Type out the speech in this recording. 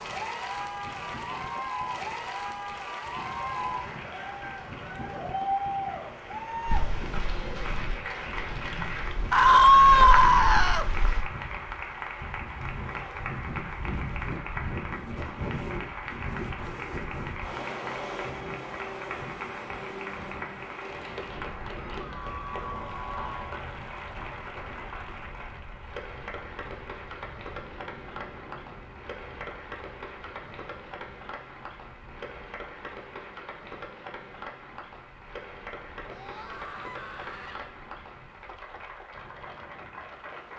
(no speech)